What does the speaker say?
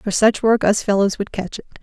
For such work us fellows would catch it.